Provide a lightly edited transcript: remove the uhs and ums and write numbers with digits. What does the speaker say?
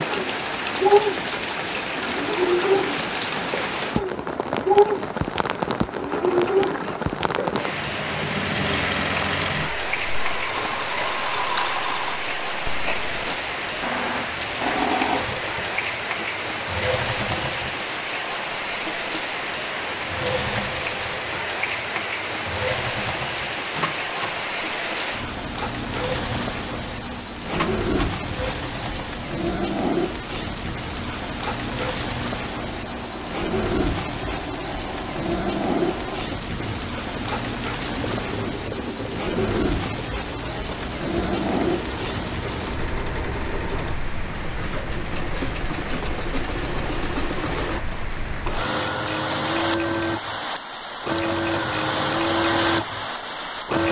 (no speech)